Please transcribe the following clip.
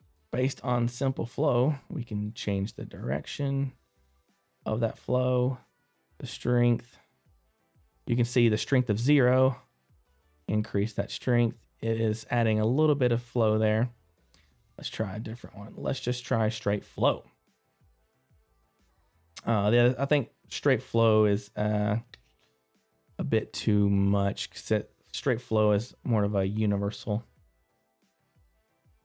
based on simple flow, we can change the direction of that flow, the strength. You can see the strength of 0, increase that strength. It is adding a little bit of flow there. Let's try a different one. Let's just try straight flow. I think straight flow is a bit too much. Straight flow is more of a universal.